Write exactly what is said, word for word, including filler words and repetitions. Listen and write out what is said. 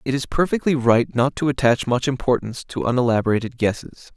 It is perfectly right not to attach much importance to unelaborated guesses.